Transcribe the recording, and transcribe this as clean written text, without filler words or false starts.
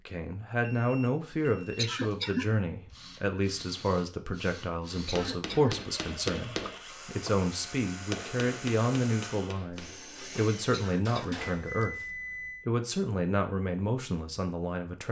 Kane had now no fear of the issue of the journey, at least as far as the projectile's impulsive force was concerned. Its own speed would carry it beyond the neutral line. It would certainly not return to earth. It would certainly not remain motionless on the line of attraction.